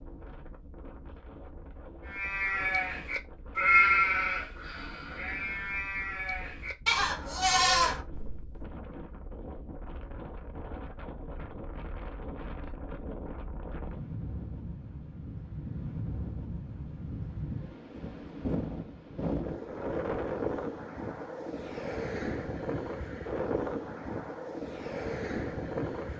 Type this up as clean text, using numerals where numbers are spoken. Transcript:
(no speech)